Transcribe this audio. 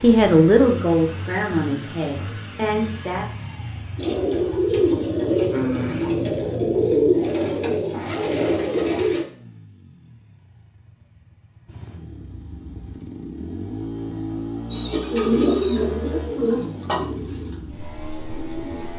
He had a little gold crown on his head and sat.